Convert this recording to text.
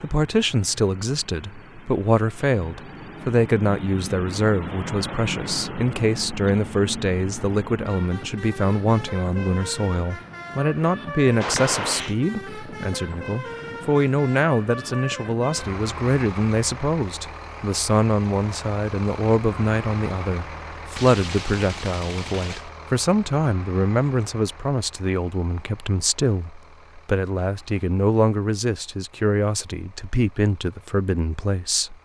The partition still existed, but water failed, for they could not use their reserve, which was precious, in case during the first days the liquid element should be found wanting on lunar soil. "Might it not be an excess of speed?" answered Nichol, "for we know now that its initial velocity was greater than they supposed." The sun on one side and the orb of night on the other flooded the projectile with light. For some time the remembrance of his promise to the old woman kept him still, but at last he could no longer resist his curiosity to peep into the forbidden place.